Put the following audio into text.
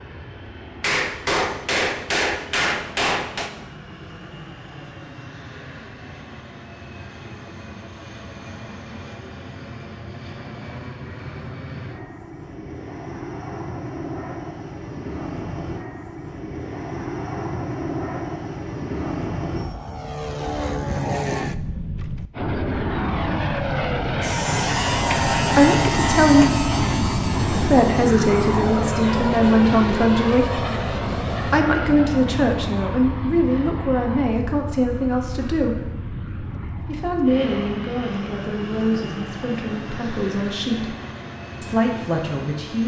I don't get to tell you. Fred hesitated an instant and then went on plungingly. I might go into the church now, and really, look where I may, I can't see anything else to do. He found Mary in the garden gathering roses and sprinkling petals on a sheet. Slight flutter which he